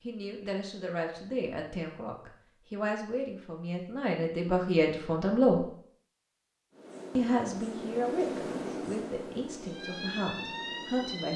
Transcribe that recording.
He knew that I should arrive today at 10 o'clock. He was waiting for me at 9 at the Barrière de Fontainebleau. He has been here a week, with the instinct of a hound, hunting by